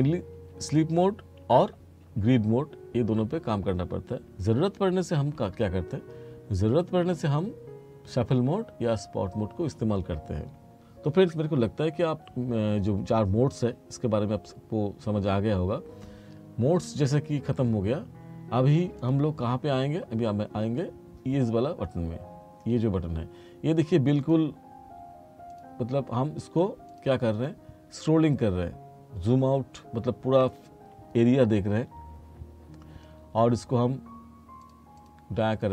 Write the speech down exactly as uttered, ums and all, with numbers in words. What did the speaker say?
Sleep mode और breathe mode, ये दोनों पे काम करना पड़ता है। ज़रूरत पड़ने से हम क्या करते हैं, ज़रूरत पड़ने से हम शफल मोड या स्पॉट मोड को इस्तेमाल करते हैं। तो फ्रेंड्स, मेरे को लगता है कि आप जो चार मोड्स है इसके बारे में आप सबको समझ आ गया होगा। मोड्स जैसे कि ख़त्म हो गया, अभी हम लोग कहाँ पे आएंगे, अभी हम आएंगे ये इस वाला बटन में। ये जो बटन है ये देखिए बिल्कुल, मतलब हम इसको क्या कर रहे हैं, स्क्रोलिंग कर रहे हैं, जूम आउट, मतलब पूरा एरिया देख रहे हैं और इसको हम डाया कर